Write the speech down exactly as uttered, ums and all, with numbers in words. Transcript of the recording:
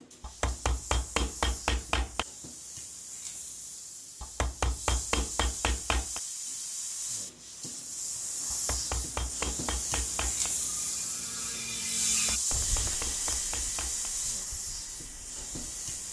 (no speech)